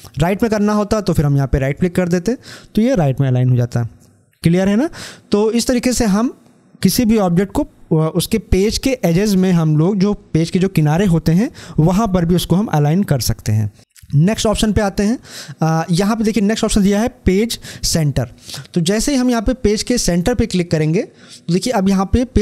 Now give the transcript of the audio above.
Right में करना होता तो फिर हम यहाँ पे राइट क्लिक कर देते तो ये राइट में अलाइन हो जाता। क्लियर है ना। तो इस तरीके से हम किसी भी ऑब्जेक्ट को उसके पेज के एजेस में हम लोग जो पेज के जो किनारे होते हैं वहाँ पर भी उसको हम अलाइन कर सकते हैं। नेक्स्ट ऑप्शन पे आते हैं। यहाँ पे देखिए नेक्स्ट ऑप्शन दिया है पेज सेंटर। तो जैसे ही हम यहाँ पे पेज के सेंटर पे क्लिक करेंगे तो देखिए अब यहाँ पे